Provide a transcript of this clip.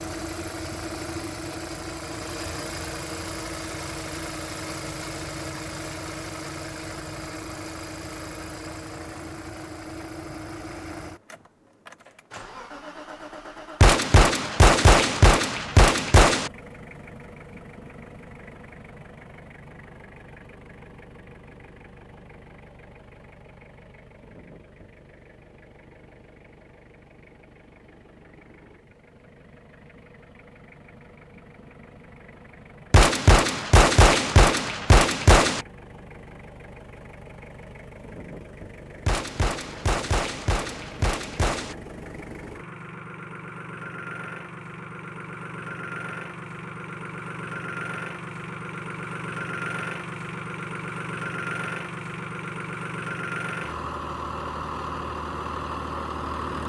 (no speech)